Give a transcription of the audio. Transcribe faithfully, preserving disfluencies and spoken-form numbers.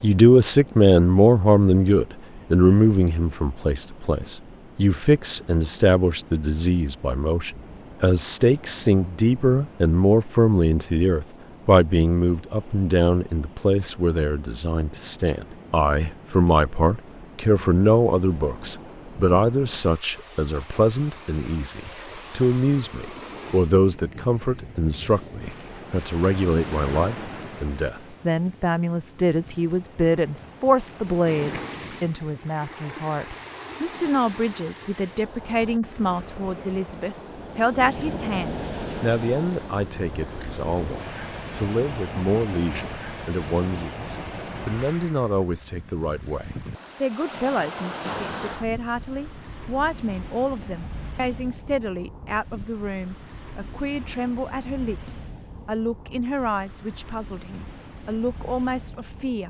You do a sick man more harm than good in removing him from place to place. You fix and establish the disease by motion. As stakes sink deeper and more firmly into the earth by being moved up and down in the place where they are designed to stand. I, for my part, care for no other books, but either such as are pleasant and easy to amuse me, or those that comfort and instruct me how to regulate my life and death. Then Famulus did as he was bid and forced the blade into his master's heart. Mister Noel Bridges, with a deprecating smile towards Elizabeth, held out his hand. Now the end, I take it, is all one, to live with more leisure and at one's ease. But men do not always take the right way. They're good fellows, Mister Fitz declared heartily. White men, all of them, gazing steadily out of the room, a queer tremble at her lips, a look in her eyes which puzzled him, a look almost of fear,